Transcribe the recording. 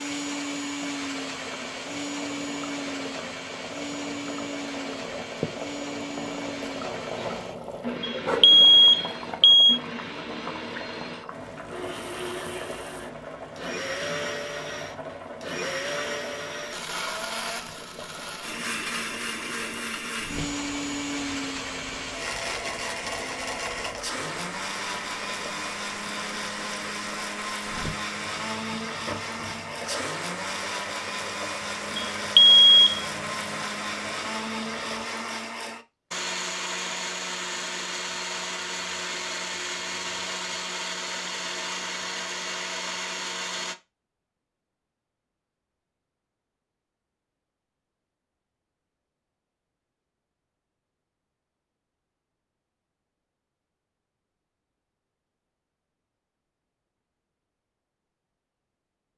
(no speech)